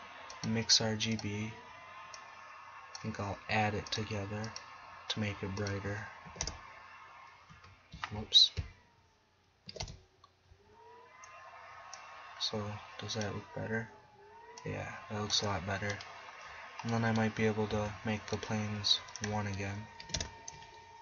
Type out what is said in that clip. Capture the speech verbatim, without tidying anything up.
mix R G B. I think I'll add it together to make it brighter. Whoops. So does that look better? Yeah, that looks a lot better. And then I might be able to make the planes one again.